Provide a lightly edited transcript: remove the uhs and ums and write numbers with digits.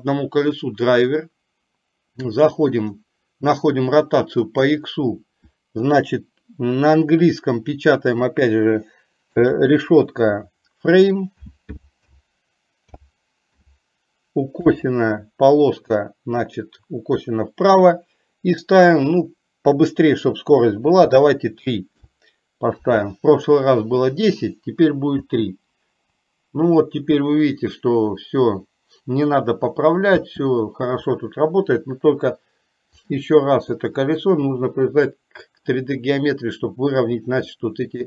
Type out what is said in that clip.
одному колесу драйвер. Заходим, находим ротацию по X. Значит, на английском печатаем опять же решетка фрейм. Укосина полоска, значит, укосина вправо. И ставим, ну, побыстрее, чтобы скорость была. Давайте 3 поставим. В прошлый раз было 10, теперь будет 3. Ну вот, теперь вы видите, что все не надо поправлять. Все хорошо тут работает. Но только еще раз это колесо нужно привязать к 3D геометрии, чтобы выровнять, значит, вот эти